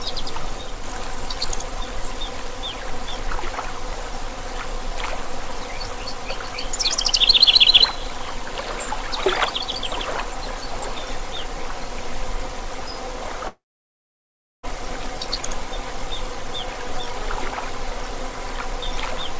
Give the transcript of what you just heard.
(no speech)